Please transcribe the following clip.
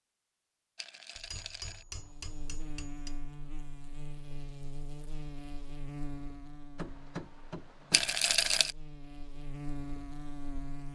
(no speech)